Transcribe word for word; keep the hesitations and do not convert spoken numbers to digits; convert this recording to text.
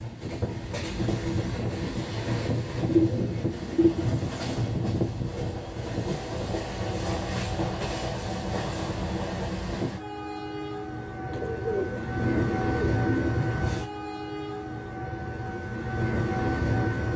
(no speech)